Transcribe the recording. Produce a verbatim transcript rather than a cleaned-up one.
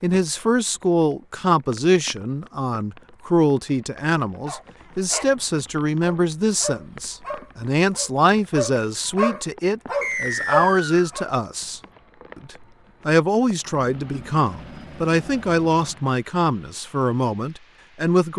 In his first school composition on cruelty to animals, his stepsister remembers this sentence: "An ant's life is as sweet to it as ours is to us." I have always tried to be calm, but I think I lost my calmness for a moment, and with